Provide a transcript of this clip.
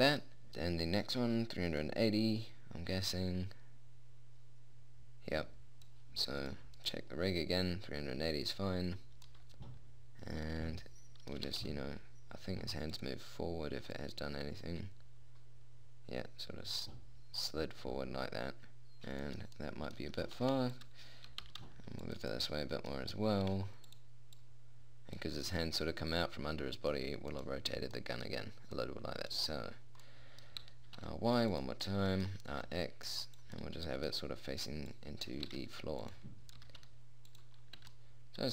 that. Then the next one, 380, I'm guessing. Yep. So check the rig again, 380 is fine. And we'll just, you know, I think his hands move forward if it has done anything. Yeah, sort of slid forward like that. And that might be a bit far. And we'll move it this way a bit more as well. And because his hands sort of come out from under his body, it will have rotated the gun again a little bit like that. So Y one more time, X, and we'll just have it sort of facing into the floor.